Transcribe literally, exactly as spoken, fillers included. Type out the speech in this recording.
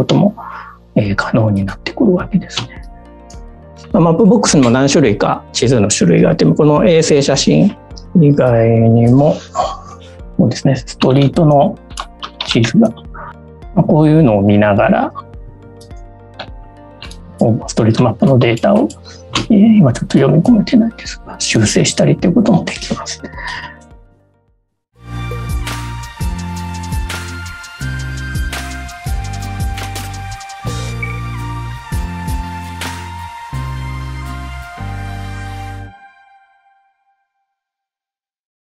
ことも、えー、可能になってくるわけですね。マップボックスにも何種類か地図の種類があって、この衛星写真以外にもそうですね、ストリートの地図がこういうのを見ながらストリートマップのデータを今ちょっと読み込めてないんですが修正したりということもできます。